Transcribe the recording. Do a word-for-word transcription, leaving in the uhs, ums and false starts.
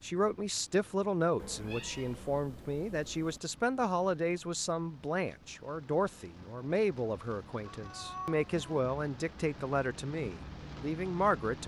She wrote me stiff little notes in which she informed me that she was to spend the holidays with some Blanche, or Dorothy, or Mabel of her acquaintance, make his will and dictate the letter to me, leaving Margaret to